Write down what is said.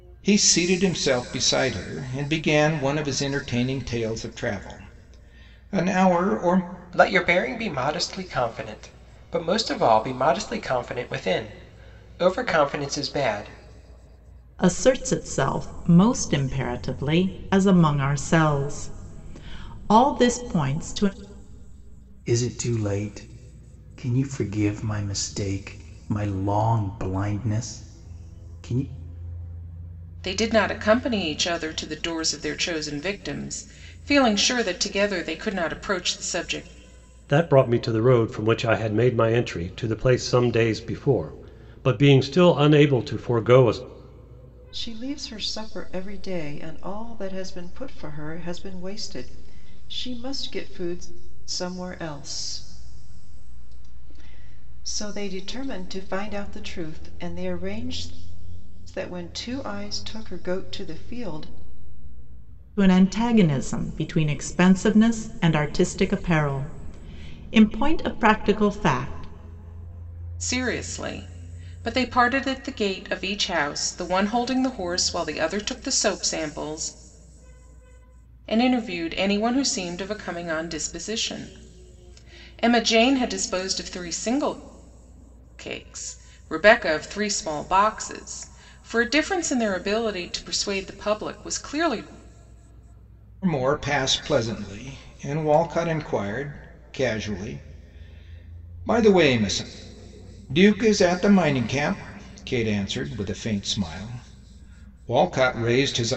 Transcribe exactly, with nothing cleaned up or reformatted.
He seated himself beside her and began one of his entertaining tales of travel. An hour or more later: "Let your bearing be modestly confident, but most of all be modestly confident within. Over confidence is bad. Asserts itself most imperatively as among ourselves. All this points to..." Is it too late? Can you forgive my mistake, my long blindness? Can you... They did not accompany each other to the doors of their chosen victims, feeling sure that together they could not approach the subject. That brought me to the road from which I had made my entry to the place some days before, but being still unable to forego a... She leaves her supper every day, and all that has been put for her has been wasted. She must get food somewhere else. So they determined to find out the truth, and they arranged that when Two Eyes took her goat to the field, to an antagonism between expensiveness and artistic apparel. In point of practical fact, seriously, but they parted at the gate of each house, the one holding the horse while the other took the soap samples, and interviewed anyone who seemed of a coming-on disposition. Emma Jane had disposed of three single cakes, Rebecca of three small boxes, for a difference in their ability to persuade the public was clearly... More passed pleasantly, and Walcott inquired, casually, "By the way, Miss, Duke is at the mining camp?" Kate answered, with a faint smile. Walcott raised his